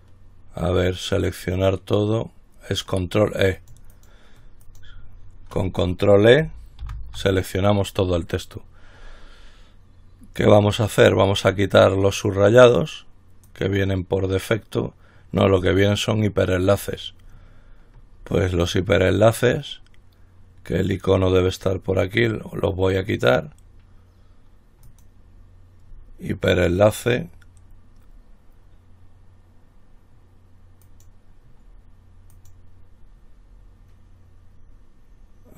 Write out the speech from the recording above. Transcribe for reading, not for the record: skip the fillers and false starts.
A ver, seleccionar todo es control E. Con control E seleccionamos todo el texto. ¿Qué vamos a hacer? Vamos a quitar los subrayados que vienen por defecto. No, lo que vienen son hiperenlaces. Pues los hiperenlaces, que el icono debe estar por aquí, los voy a quitar. Hiperenlace.